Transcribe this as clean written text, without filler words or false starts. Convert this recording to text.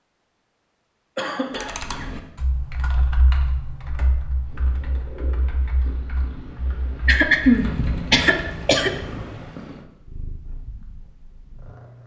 (no speech)